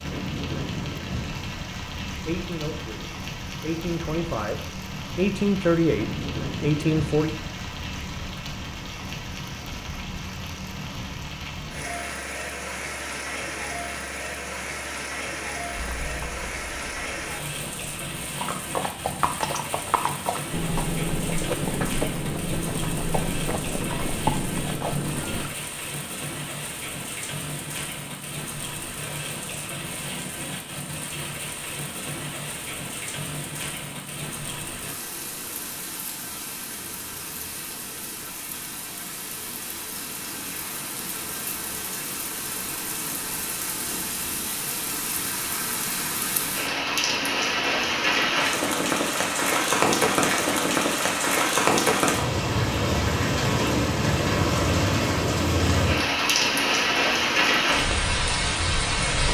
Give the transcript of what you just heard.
1825, 1838, 1840.